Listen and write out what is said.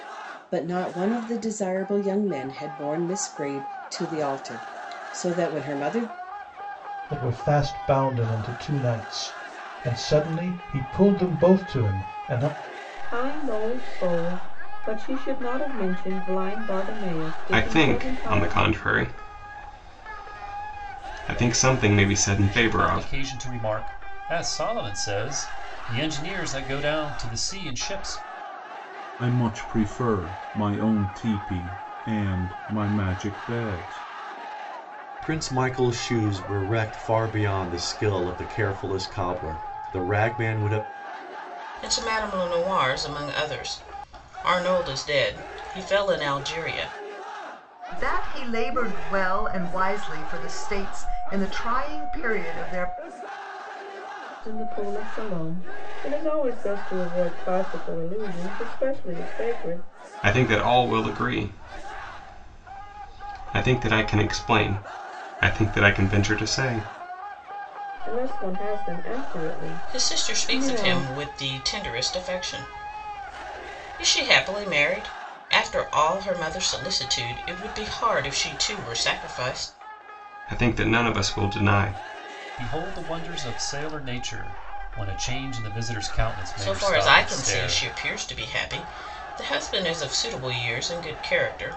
But not one of the desirable young men had borne Miss Greeb to the altar, so that when her mother were fast bounden unto 2 knights, and suddenly he pulled them both to him, and up. Kind old soul, but she should not have mentioned blind Bartimaeus. I think, on the contrary, something may be said in favor of. Occasion to remark, as Solomon says, the engineers that go down to the sea in ships. I much prefer my own teepee and my magic bags. Prince Michael's shoes were wrecked far beyond the skill of the carefulest cobbler. The ragman would have... And to Madame Lenoir's, among others. Arnauld is dead. He fell in Algeria. That he labored well and wisely for the states in the trying period of their... in the pool of Siloam. It is always best to avoid classical illusions, especially the sacred. I think that all will agree. I think that I can explain. I think that I can venture to say. Unless one has them accurately. His sister speaks of him with the tenderest affection. Is she happily married? After all her mother's solicitude, it would be hard if she too were sacrificed. I think that none of us will deny. Behold the wonders of sailor nature, when a change in the visitor's countenance made her stop and stare. So far as I can see, she appears to be happy. The husband is of suitable years and good character.